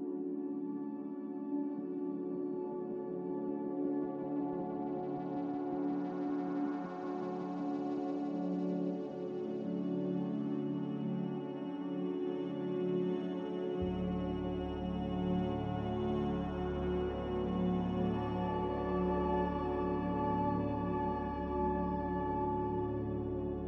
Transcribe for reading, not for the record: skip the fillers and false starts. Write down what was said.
(no speech)